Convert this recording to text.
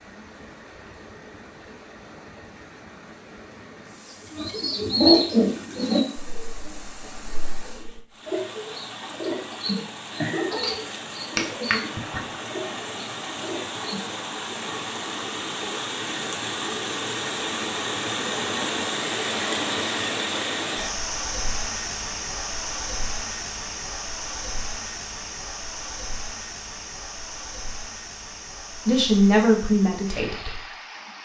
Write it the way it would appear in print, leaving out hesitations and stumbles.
This should never premeditate.